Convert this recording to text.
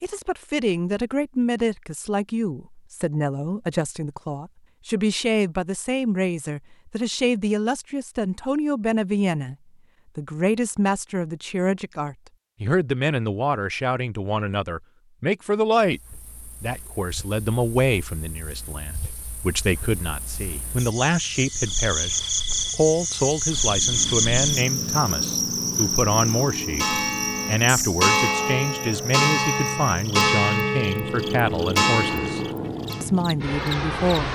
"It is but fitting that a great medicus like you," said Nello, adjusting the cloth, "should be shaved by the same razor that has shaved the illustrious Antonio Benevieni, the greatest master of the chirurgic art." He heard the men in the water shouting to one another, "Make for the light!" That course led them away from the nearest land, which they could not see. When the last sheep had perished, Paul sold his license to a man named Thomas, who put on more sheep, and afterwards exchanged as many as he could find with John King for cattle and horses. Mine the evening before.